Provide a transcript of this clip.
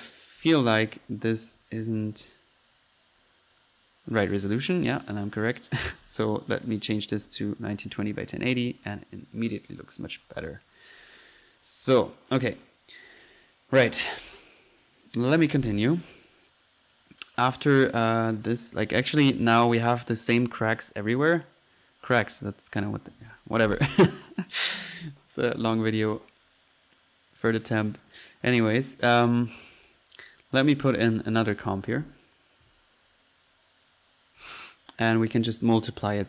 feel like this isn't right resolution. Yeah, and I'm correct. So let me change this to 1920 by 1080 and it immediately looks much better. So, okay. Right. Let me continue. After this, like actually now we have the same cracks everywhere. Cracks, that's kind of what, whatever. It's a long video. Third attempt. Anyways, let me put in another comp here. And we can just multiply it